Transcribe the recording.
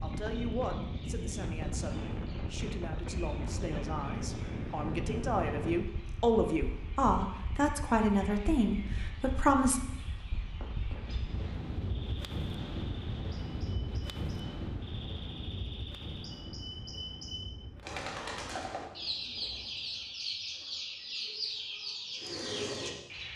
I'll tell you what, said the Samiad suddenly, shooting out its long snail's eyes. I'm getting tired of you. All of you. Ah, that's quite another thing. But promise...